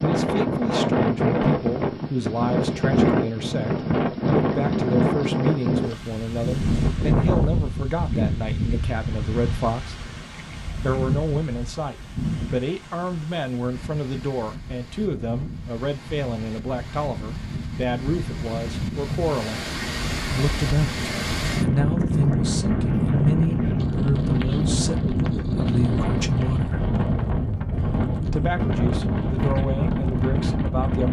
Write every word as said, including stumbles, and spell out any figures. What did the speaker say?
It is fatefully strange when people, whose lives tragically intersect, look back to their first meetings with one another, and Hale never forgot that night in the cabin of the Red Fox. There were no women in sight, but eight armed men were in front of the door, and two of them, a red Phelan and a black Tolliver, bad Ruth it was, were quarreling. I looked about, and now the thing was sinking, and Minnie heard the low sip of the encroaching water. Tobacco juice, the doorway, and the bricks about the